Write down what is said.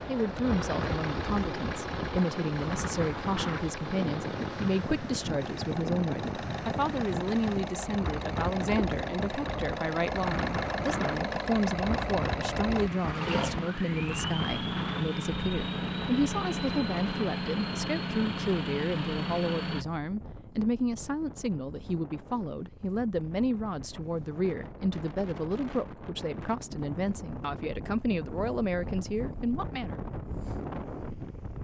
Hayward threw himself among the combatants. Imitating the necessary caution of his companions, he made quick discharges with his own rifle. "My father is lineally descended of Alexander and of Hector by right line." This line forms one of four, strongly drawn against an opening in the sky, and it is a clearing. When he saw his little band collected, the scout drew "killdeer" into the hollow of his arm, and making a silent signal that he would be followed, he led them many rods toward the rear, into the bed of a little brook which they had crossed in advancing. "Now if you had a company of the Royal Americans here, in what manner?"